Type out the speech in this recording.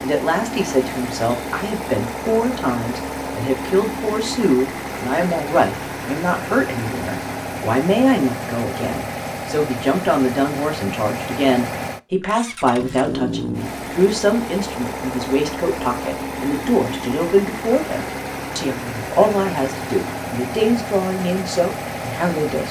And at last he said to himself, I have been 4 times and have killed 4 Sioux, and I am all right. I am not hurt anywhere. Why may I not go again? So he jumped on the dun horse and charged again. He passed by without touching me, drew some instrument from his waistcoat pocket, and the door stood open before him. See, all I has to do, and the day's drawing in so, and how they does